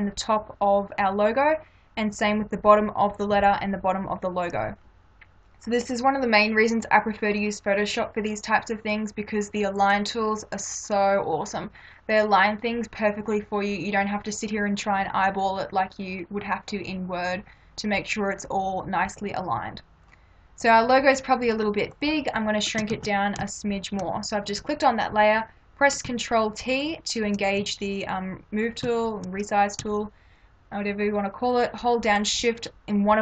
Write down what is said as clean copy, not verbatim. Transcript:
in the top of our logo, and same with the bottom of the letter and the bottom of the logo. So this is one of the main reasons I prefer to use Photoshop for these types of things, because the align tools are so awesome. They align things perfectly for you. You don't have to sit here and try and eyeball it like you would have to in Word to make sure it's all nicely aligned. So our logo is probably a little bit big. I'm going to shrink it down a smidge more. So I've just clicked on that layer, press Ctrl T to engage the move tool, resize tool, whatever you want to call it. Hold down Shift in one of